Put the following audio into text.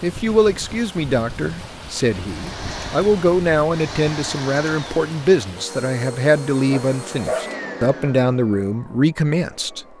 "If you will excuse me, doctor," said he, "I will go now and attend to some rather important business that I have had to leave unfinished." Up and down the room recommenced.